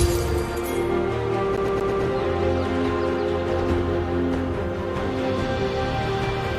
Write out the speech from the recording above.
(no speech)